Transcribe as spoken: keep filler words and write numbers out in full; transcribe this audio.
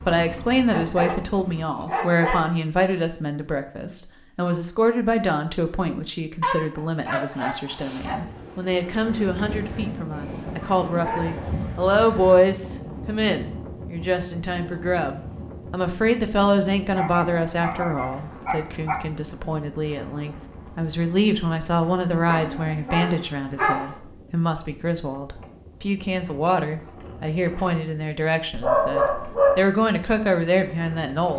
But I explained that his wife had told me all, whereupon he invited us men to breakfast, and was escorted by Don to a point which he considered the limit of his master's domain. When they had come to a hundred feet from us, I called roughly, "Hello, boys! Come in. You're just in time for grub." "I'm afraid the fellows ain't going to bother us after all," said Coonskin disappointedly at length. I was relieved when I saw one of the rides wearing a bandage round his head. It must be Griswold. "A few cans of water." I here pointed in their direction and said, "They were going to cook over there behind that knoll."